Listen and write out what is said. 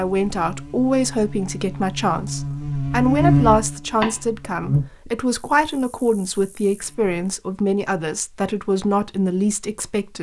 I went out, always hoping to get my chance. And when at last the chance did come, it was quite in accordance with the experience of many others that it was not in the least expected.